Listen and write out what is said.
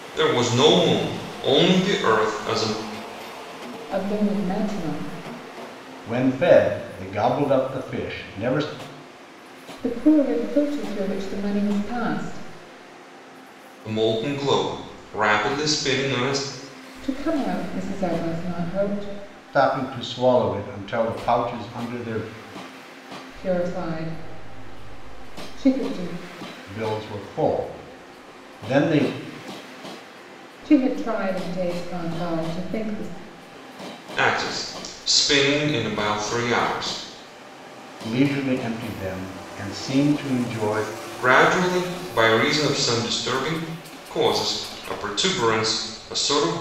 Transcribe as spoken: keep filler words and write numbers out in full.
There was no moon, only the earth as a moon. When fed, they gobbled up the fish, never... The poor red filter through which the money was passed. A molten globe, rapidly spinning on its... To come out, Missus Arbuthnot hoped. Stopping to swallow it until the pouches under their... Purified. She could do. Bills were full. Then they... She had tried in days gone by to think this... Axis, spinning in about three hours. Leisurely emptied them and seemed to enjoy... Gradually, by reason of some disturbing causes, a protuberance, a sort of